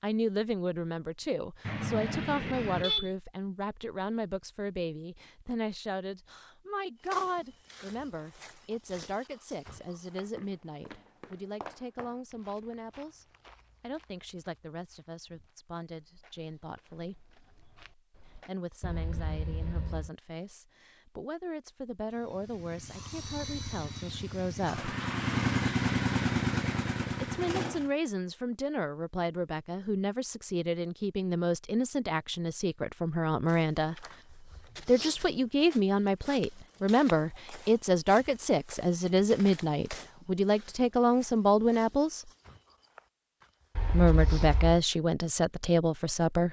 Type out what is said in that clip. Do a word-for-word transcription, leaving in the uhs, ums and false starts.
I knew Living would remember too, so I took off my waterproof and wrapped it round my books for a baby. Then I shouted, "My God!" Remember, it's as dark at six as it is at midnight. Would you like to take along some Baldwin apples? I don't think she's like the rest of us, responded Jane thoughtfully, and with some anxiety in her pleasant face. But whether it's for the better or the worse, I can't hardly tell till she grows up. "It's my nuts and raisins from dinner," replied Rebecca, who never succeeded in keeping the most innocent action a secret from her Aunt Miranda. "They're just what you gave me on my plate. Remember, it's as dark at six as it is at midnight. Would you like to take along some Baldwin apples?" murmured Rebecca as she went to set the table for supper.